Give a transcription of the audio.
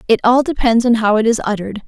It all depends on how it is uttered.